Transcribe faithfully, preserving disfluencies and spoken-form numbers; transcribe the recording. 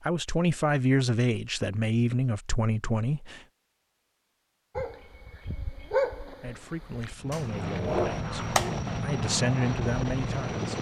I was twenty-five years of age that May evening of twenty twenty. I had frequently flown over the mountains. I had descended into them many times.